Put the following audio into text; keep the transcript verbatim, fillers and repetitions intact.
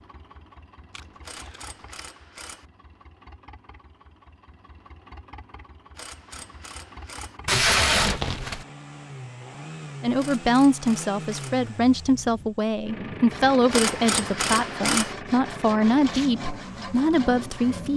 and overbalanced himself as Fred wrenched himself away and fell over the edge of the platform, not far, not deep, not above three feet.